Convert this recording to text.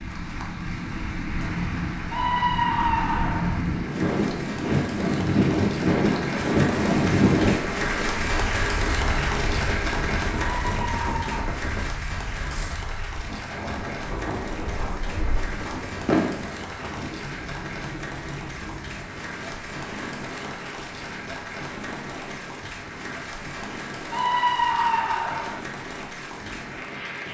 (no speech)